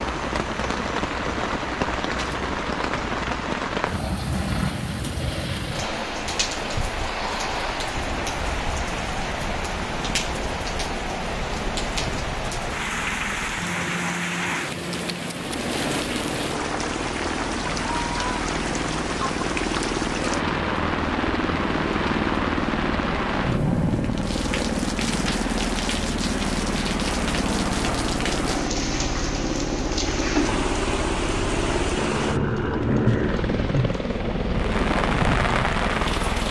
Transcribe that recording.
(no speech)